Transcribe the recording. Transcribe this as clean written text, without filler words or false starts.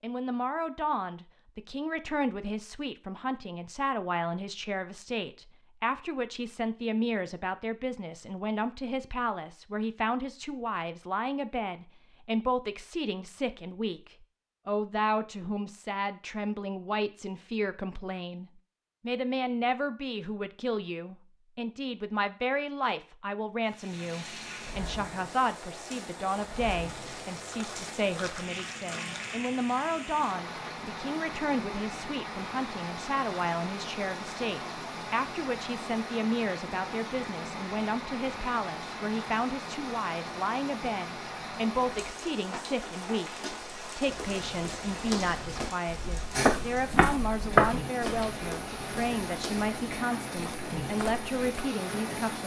And when the morrow dawned, the king returned with his suite from hunting and sat awhile in his chair of estate, after which he sent the emirs about their business and went up to his palace, where he found his 2 wives lying abed, and both exceeding sick and weak. O thou to whom sad trembling wights in fear complain, may the man never be who would kill you. Indeed, with my very life I will ransom you. And Shahrazad perceived the dawn of day and ceased to say her permitted say. And when the morrow dawned, the king returned with his suite from hunting and sat awhile in his chair of estate, after which he sent the emirs about their business and went up to his palace, where he found his 2 wives lying abed, and both exceeding sick and weak. Take patience and be not disquieted. Thereupon Marzawan farewelled her, praying that she might be constant, and left her repeating these couplets.